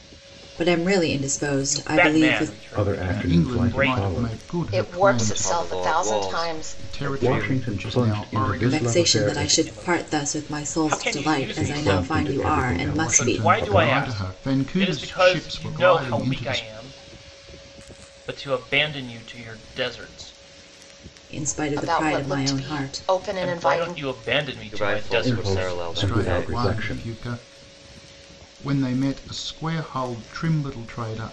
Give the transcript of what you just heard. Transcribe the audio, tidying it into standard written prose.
But I'm really indisposed. I believe with other afternoons like follow. It warps itself 1,000 times. Washington plunged into this vexation that I should part thus with my soul's delight, as I now find you are and must be. Why do I ask? It is because you know how weak I am, but to abandon you to your deserts. In spite of the pride of my own heart. Open and inviting. Why don't you abandon me to my desert parallels without reflection? When they met a square-hulled, trim little trader